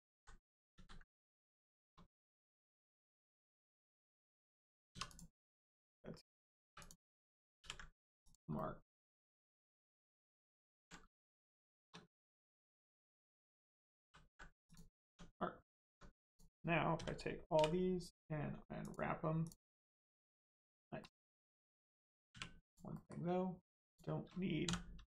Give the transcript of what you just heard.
That's mark. Mark. Now, if I take all these and unwrap them, nice. One thing though, don't need